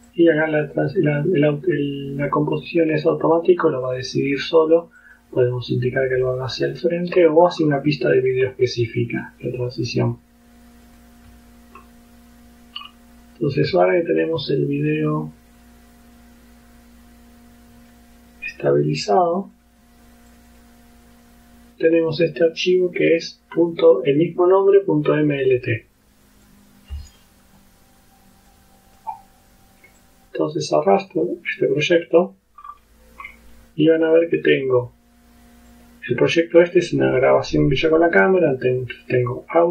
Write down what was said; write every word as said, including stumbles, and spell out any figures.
Y acá la, la, la, la composición es automático, lo va a decidir solo. Podemos indicar que lo haga hacia el frente o hacia una pista de vídeo específica de transición. Entonces ahora que tenemos el video estabilizado, tenemos este archivo que es punto, el mismo nombre, .mlt. Entonces arrastro este proyecto y van a ver que tengo el proyecto este, es una grabación que yo con la cámara, tengo audio.